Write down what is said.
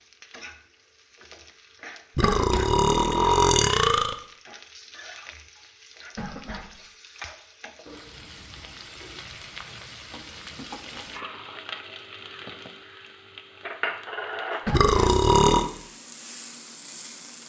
(no speech)